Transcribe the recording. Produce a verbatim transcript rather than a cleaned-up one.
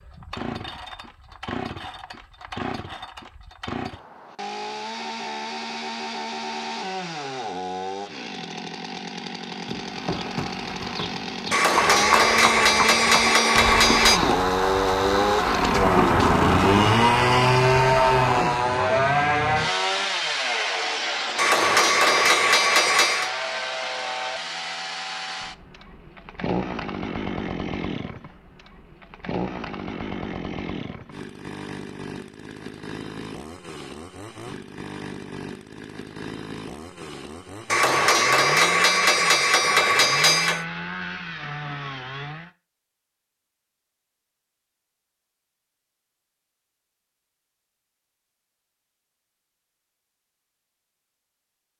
(no speech)